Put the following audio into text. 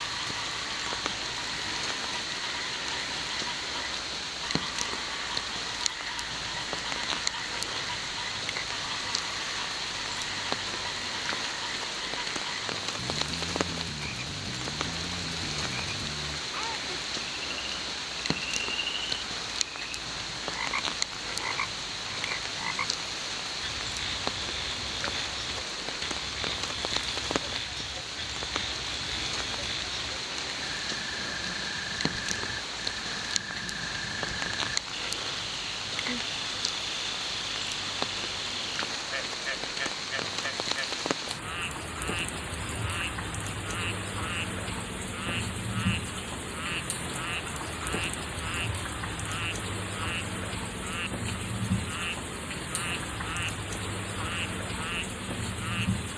(no speech)